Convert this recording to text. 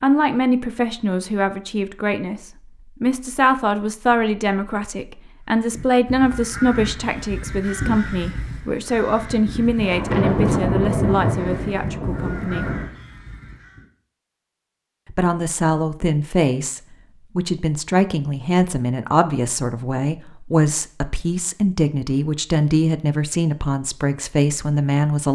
Unlike many professionals who have achieved greatness, Mr. Southard was thoroughly democratic and displayed none of the snobbish tactics with his company, which so often humiliate and embitter the lesser lights of a theatrical company. But on the sallow, thin face, which had been strikingly handsome in an obvious sort of way, was a peace and dignity which Dundee had never seen upon Sprague's face when the man was alive.